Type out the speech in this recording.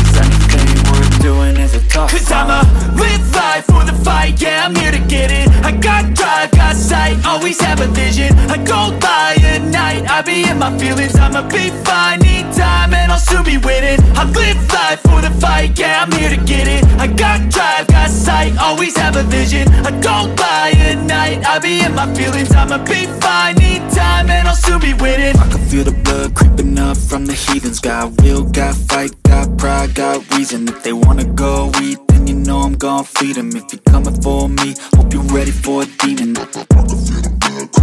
'cause anything worth doing is a tough 'cause I'ma live life for the fight, yeah, I'm here to get it. I got drive, got sight, always have a vision. I don't lie at night, I be in my feelings. I'ma be fine, need time, and I'll soon be winning. I live life for the fight, yeah, I'm here to get it. I got drive, got sight, always have a vision. I don't lie at night, I be in my feelings. I'ma be fine, need time, and I'll soon be winning. I can feel the blood creeping up from the heathens. Got will, got fight, got pride, got reason. If they wanna go eat, then you know I'm gon' feed them. If you're coming for me, hope you're ready for a demon.